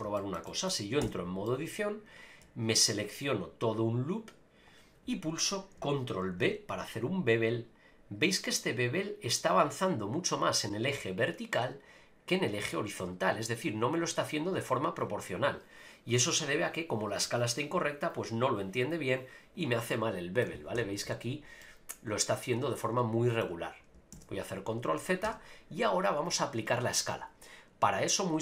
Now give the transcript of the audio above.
probar una cosa. Si yo entro en modo edición, me selecciono todo un loop y pulso Control B para hacer un bevel. Veis que este bevel está avanzando mucho más en el eje vertical que en el eje horizontal, es decir, no me lo está haciendo de forma proporcional. Y eso se debe a que, como la escala está incorrecta, pues no lo entiende bien y me hace mal el bevel, ¿vale? Veis que aquí lo está haciendo de forma muy regular. Voy a hacer Control Z y ahora vamos a aplicar la escala. Para eso, muy